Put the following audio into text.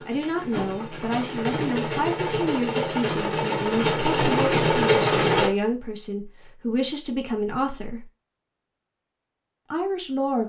I do not know, but I should recommend 5 to 10 years of teaching as the most comfortable position for a young person who wishes to become an author. Irish lore